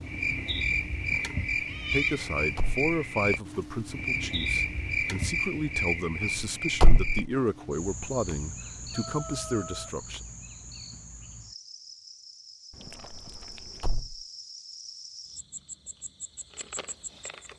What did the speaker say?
Take aside 4 or 5 of the principal chiefs and secretly tell them his suspicion that the Iroquois were plotting to compass their destruction.